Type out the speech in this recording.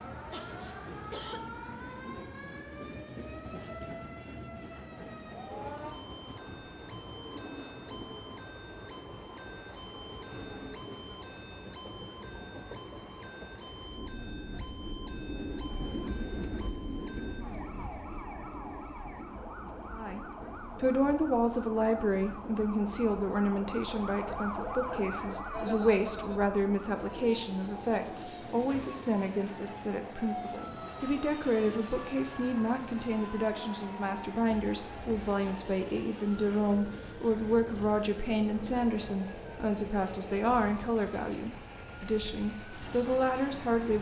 To adorn the walls of a library and then conceal the ornamentation by expensive bookcases is a waste or rather a misapplication of effects, always a sin against aesthetic principles. To be decorative, a bookcase need not contain the productions of the master binders, old volumes by Yves de Rome, or the work of Roger Payne and Sanderson, unsurpassed as they are in color value. Editions, though the latter's hardly